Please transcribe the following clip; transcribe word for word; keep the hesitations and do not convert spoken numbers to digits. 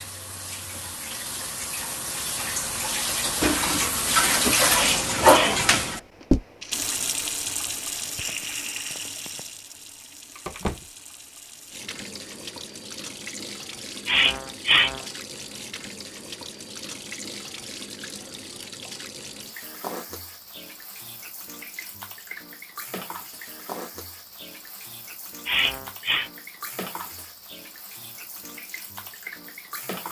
(no speech)